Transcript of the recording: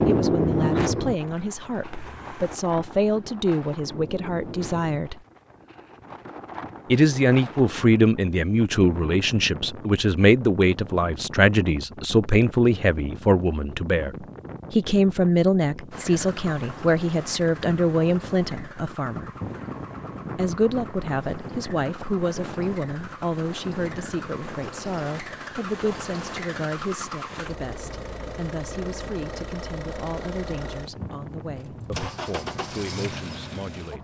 It was when the lad was playing on his harp, but Saul failed to do what his wicked heart desired. It is the unequal freedom in their mutual relationships which has made the weight of life's tragedies so painfully heavy for woman to bear. He came from Middle Neck, Cecil County, where he had served under William Flintham, a farmer. As good luck would have it, his wife, who was a free woman, although she heard the secret with great sorrow, had the good sense to regard his step for the best, and thus he was free to contend with all other dangers on the way. Of his form, through emotions modulated.